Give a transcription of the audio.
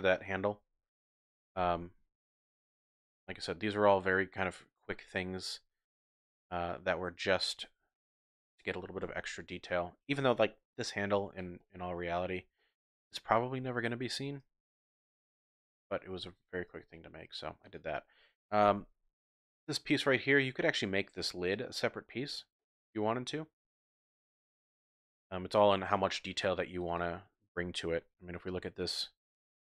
that handle. Like I said, these are all very kind of quick things that were just to get a little bit of extra detail, even though like this handle in all reality is probably never going to be seen, but it was a very quick thing to make, so I did that. This piece right here, you could actually make this lid a separate piece if you wanted to. It's all in how much detail that you want to bring to it. I mean, if we look at this